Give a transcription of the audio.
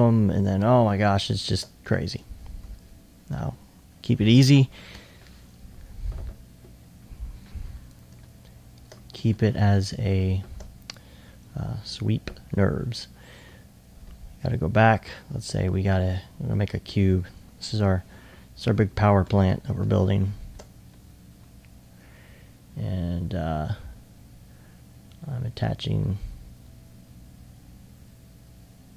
and then, oh my gosh, it's just crazy. Now, keep it easy. Keep it as a sweep NURBS. Got to go back. Let's say we're gonna make a cube. This is our big power plant that we're building, and I'm attaching